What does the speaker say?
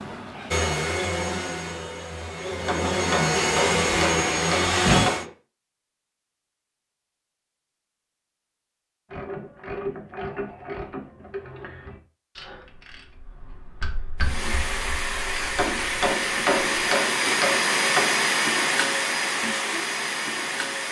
(no speech)